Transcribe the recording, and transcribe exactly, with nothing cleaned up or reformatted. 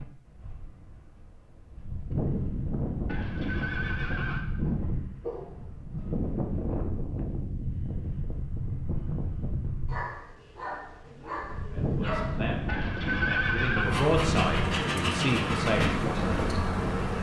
Broadside, you can see the same